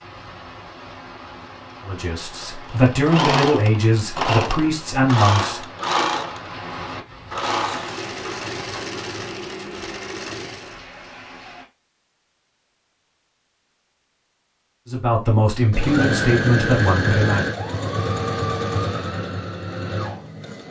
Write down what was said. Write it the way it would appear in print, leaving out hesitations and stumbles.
That during the Middle Ages, the priests and monks is about the most impudent statement that one could imagine.